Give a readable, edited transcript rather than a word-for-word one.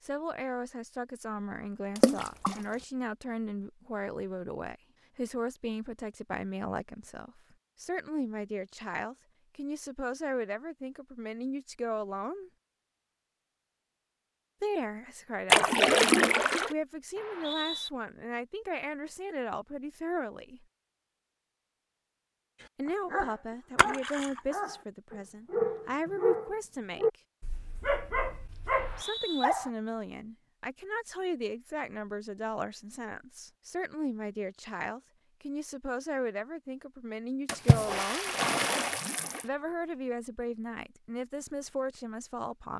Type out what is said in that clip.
Several arrows had struck his armor and glanced off, and Archie now turned and quietly rode away, his horse being protected by a male like himself. "Certainly, my dear child. Can you suppose I would ever think of permitting you to go alone?" "There," cried Elsie. "We have examined the last one, and I think I understand it all pretty thoroughly. And now, Papa, that we are done with business for the present, I have a request to make. Something less than $1 million. I cannot tell you the exact numbers of dollars and cents." "Certainly, my dear child. Can you suppose I would ever think of permitting you to go alone? I've ever heard of you as a brave knight, and if this misfortune must fall upon